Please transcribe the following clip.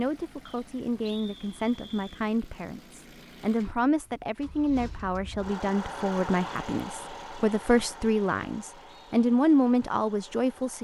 no difficulty in gaining the consent of my kind parents, and then promise that everything in their power shall be done to forward my happiness," were the first 3 lines, and in one moment all was joyful